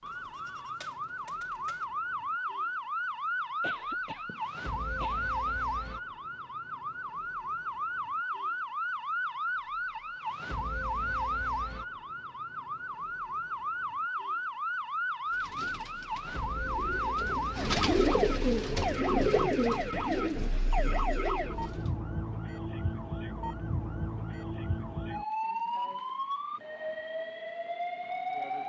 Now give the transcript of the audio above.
(no speech)